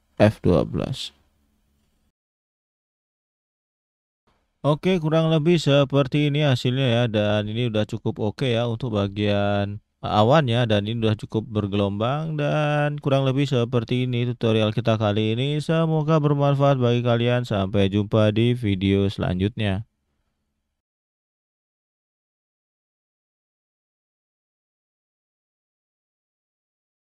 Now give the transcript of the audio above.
F12. Oke, kurang lebih seperti ini hasilnya ya, dan ini udah cukup oke ya untuk bagian awannya, dan ini udah cukup bergelombang, dan kurang lebih seperti ini tutorial kita kali ini. Semoga bermanfaat bagi kalian. Sampai jumpa di video selanjutnya.